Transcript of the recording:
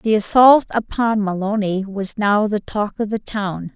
The assault upon Maloney was now the talk of the town.